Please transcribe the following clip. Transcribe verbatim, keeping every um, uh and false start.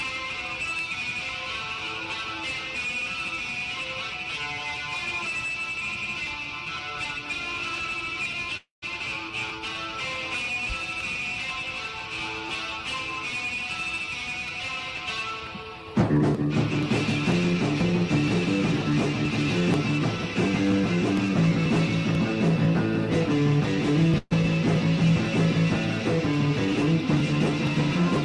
(no speech)